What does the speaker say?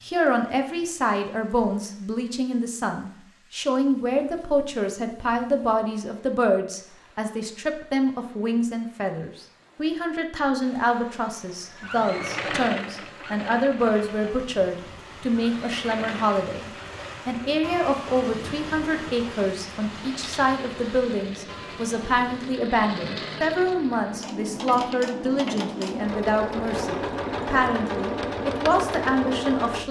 Here on every side are bones bleaching in the sun, showing where the poachers had piled the bodies of the birds as they stripped them of wings and feathers. 300,000 albatrosses, gulls, terns, and other birds were butchered to make a Schlemmer holiday. An area of over 300 acres on each side of the buildings was apparently abandoned. Several months they slaughtered diligently and without mercy. Apparently, it was the ambition of